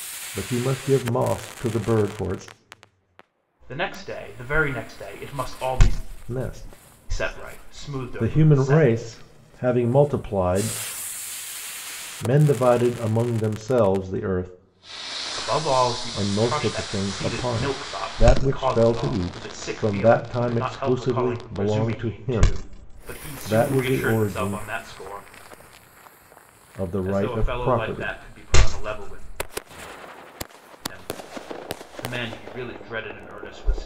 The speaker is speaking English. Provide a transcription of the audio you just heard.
but you must give moss to the bird for its... The next day, the very next day, it must all be nest. Set right, smoothed over. The human race, having multiplied, men divided among themselves the earth, above all, and most of the things upon it. That which fell to each, from that time exclusively belonged to him. That was the origin of the right of property. The man he really dreaded in earnest was